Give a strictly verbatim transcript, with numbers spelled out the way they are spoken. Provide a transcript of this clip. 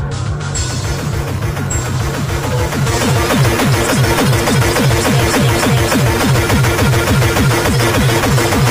(no speech)